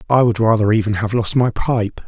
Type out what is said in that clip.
I would rather even have lost my pipe.